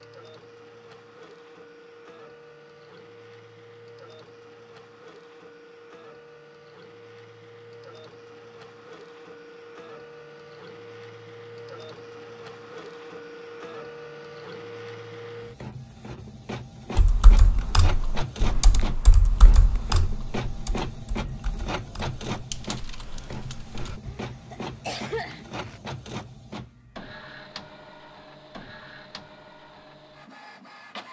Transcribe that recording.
(no speech)